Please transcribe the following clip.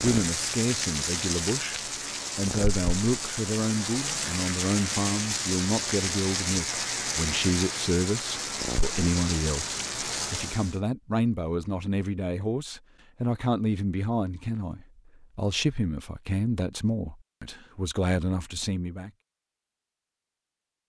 Women are scarce in regular bush, and though they'll milk for their own good and on their own farms, you'll not get a girl to milk when she's at service for anybody else. If you come to that, Rainbow is not an everyday horse, and I can't leave him behind, can I? I'll ship him if I can, that's more. Was glad enough to see me back.